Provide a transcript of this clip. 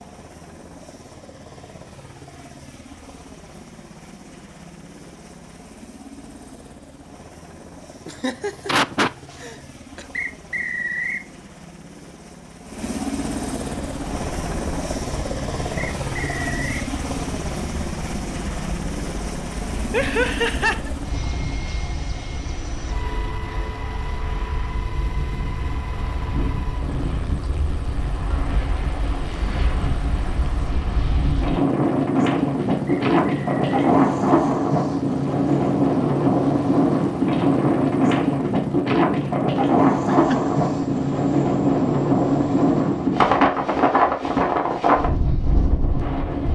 (no speech)